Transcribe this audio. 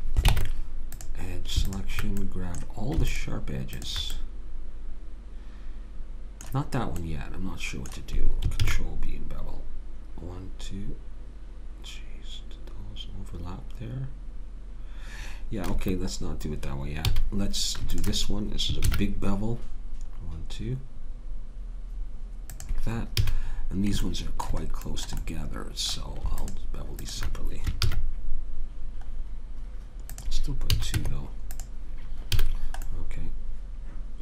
Edge selection, grab all the sharp edges. Not that one yet. I'm not sure what to do. Control B and bevel. 1, 2. Jeez, those overlap there. Yeah, okay, let's not do it that way yet. Let's do this one. This is a big bevel. 1, 2. Like that. And these ones are quite close together, so I'll bevel these separately. Still put 2 though. Okay.